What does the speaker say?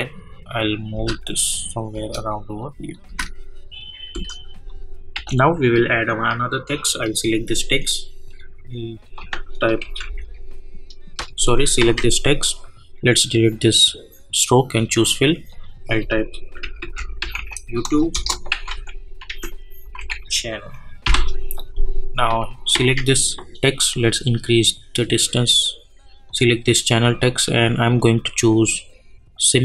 I'll move this somewhere around over here. Now we will add another text. I'll select this text, select this text. Let's delete this stroke and choose fill. I'll type YouTube channel. Now select this text. Let's increase the distance. Select this channel text and I'm going to choose